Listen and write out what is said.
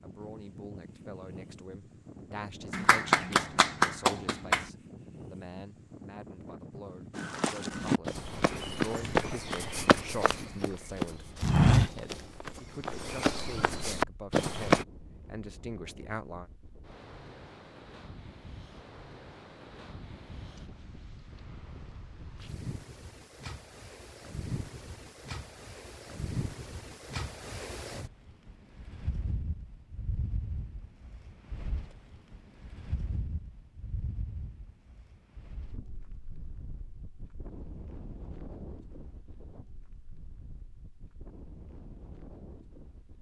A brawny, bull-necked fellow next to him dashed his clenched fist into the soldier's face. The man, maddened by the blow, showed a cutlass, drawing his pistol, shot his new assailant in the head. He could just see the speck above his head and distinguish the outline.